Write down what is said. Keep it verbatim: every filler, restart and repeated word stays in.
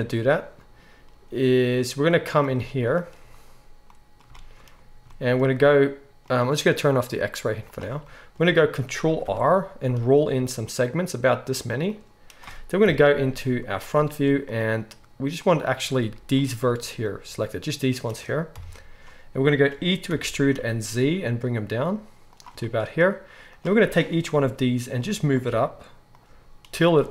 do that is we're going to come in here and we're going to go, um, I'm just going to turn off the X-ray for now. I'm going to go Control R and roll in some segments about this many. Then we're going to go into our front view and we just want actually these verts here selected, just these ones here. And we're going to go E to extrude and Z and bring them down to about here. And we're going to take each one of these and just move it up till it